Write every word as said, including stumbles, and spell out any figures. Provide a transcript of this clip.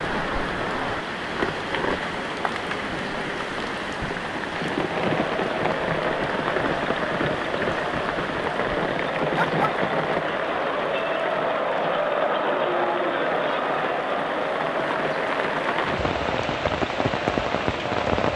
(no speech)